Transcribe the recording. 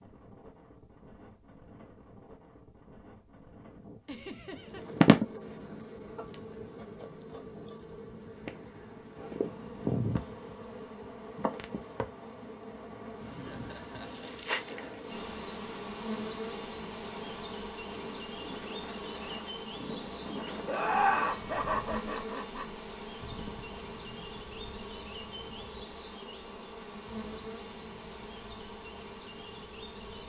(no speech)